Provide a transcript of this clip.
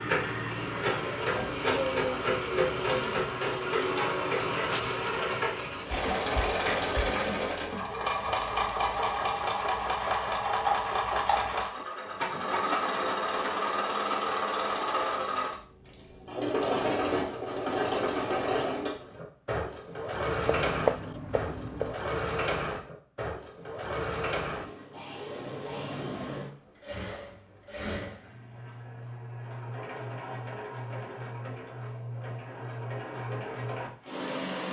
(no speech)